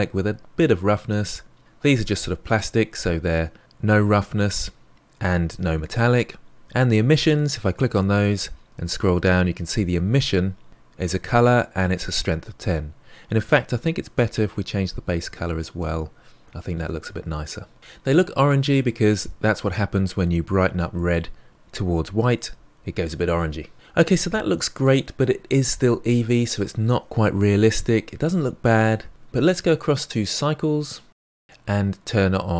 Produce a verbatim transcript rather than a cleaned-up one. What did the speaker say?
like with a bit of roughness. These are just sort of plastic, so they're no roughness and no metallic. And the emissions, if I click on those and scroll down, you can see the emission is a color and it's a strength of ten. And in fact, I think it's better if we change the base color as well. I think that looks a bit nicer. They look orangey because that's what happens when you brighten up red towards white. It goes a bit orangey. Okay, so that looks great, but it is still Eevee, so it's not quite realistic. It doesn't look bad, but let's go across to cycles and turn it on.